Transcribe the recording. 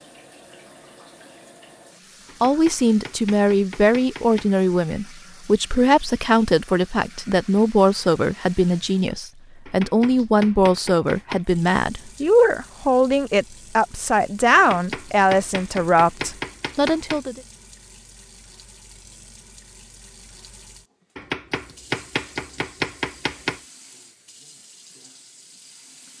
always seemed to marry very ordinary women, which perhaps accounted for the fact that no Borlsover had been a genius, and only one Borlsover had been mad. "You're holding it upside down," Alice interrupted. Not until the day.